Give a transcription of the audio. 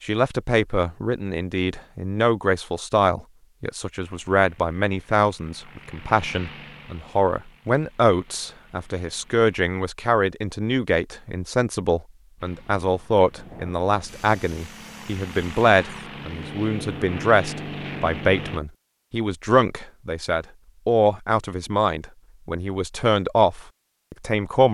She left a paper, written indeed in no graceful style, yet such as was read by many thousands with compassion and horror. When Oates, after his scourging, was carried into Newgate insensible, and, as all thought, in the last agony, he had been bled, and his wounds had been dressed by Bateman. He was drunk, they said, or out of his mind, when he was turned off, like tame cormorant.